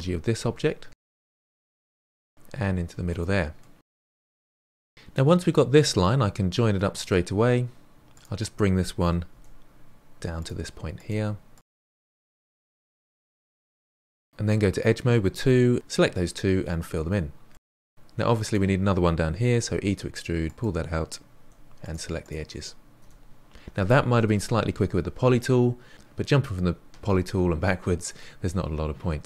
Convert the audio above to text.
of this object and into the middle there. Now once we've got this line, I can join it up straight away. I'll just bring this one down to this point here. And then go to Edge Mode with 2, select those 2 and fill them in. Now obviously we need another one down here, so E to extrude, pull that out and select the edges. Now that might have been slightly quicker with the Poly tool, but jumping from the Poly tool and backwards, there's not a lot of point.